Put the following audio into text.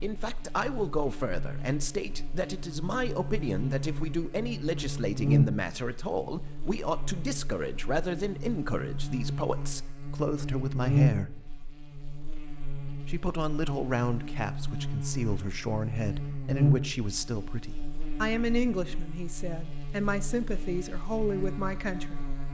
In fact, I will go further and state that it is my opinion that if we do any legislating in the matter at all, we ought to discourage rather than encourage these poets. Clothed her with my hair. She put on little round caps which concealed her shorn head, and in which she was still pretty. I am an Englishman, he said, and my sympathies are wholly with my country.